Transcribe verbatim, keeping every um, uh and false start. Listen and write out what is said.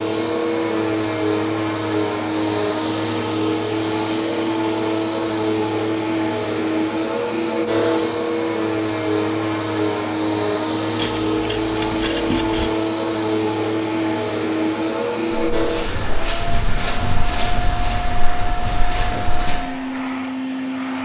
(no speech)